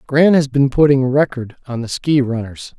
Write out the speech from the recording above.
Gran has been putting a record on the ski runners.